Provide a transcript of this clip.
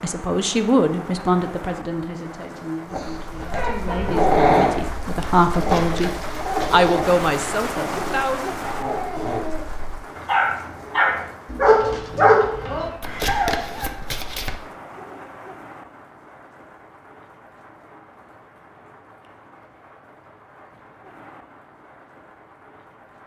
I suppose she would, responded the President hesitatingly. Two ladies of the committee, with a half apology. I will go myself 1,000.